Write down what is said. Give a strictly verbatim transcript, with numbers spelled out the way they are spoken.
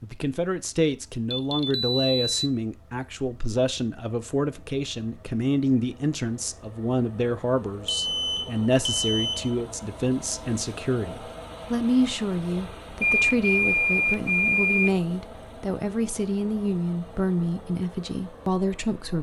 The Confederate States can no longer delay assuming actual possession of a fortification commanding the entrance of one of their harbors and necessary to its defense and security. Let me assure you that the treaty with Great Britain will be made, though every city in the Union burn me in effigy, while their trunks were